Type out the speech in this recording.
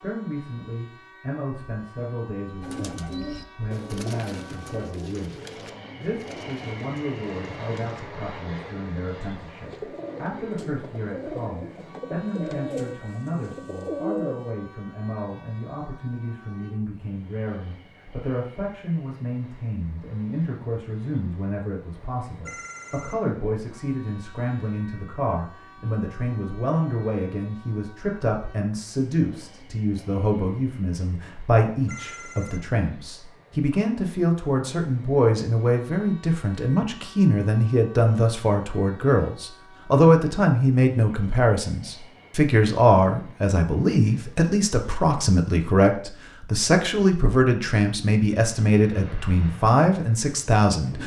Very recently, Emil spent several days with Emma, who has been married for several years. This was the one reward held out to couples during their apprenticeship. After the first year at college, Edmund transferred to another school farther away from Emil, and the opportunities for meeting became rarer, but their affection was maintained, and the intercourse resumed whenever it was possible. A colored boy succeeded in scrambling into the car, and when the train was well underway again, he was tripped up and seduced, to use the hobo euphemism, by each of the tramps. He began to feel toward certain boys in a way very different and much keener than he had done thus far toward girls, although at the time he made no comparisons. Figures are, as I believe, at least approximately correct. The sexually perverted tramps may be estimated at between 5,000 and 6,000,